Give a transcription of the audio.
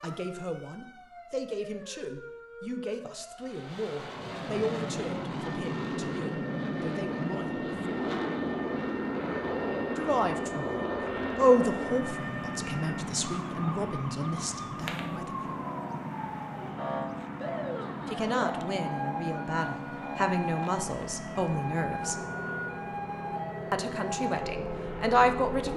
I gave her 1, they gave him 2, you gave us 3 or more. They all returned from him to you, though they were mine before. Drive, Troy. Oh, the hawthorn buds came out this week, and robins are nesting down by the pool. He cannot win in a real battle, having no muscles, only nerves. At her country wedding, and I've got rid of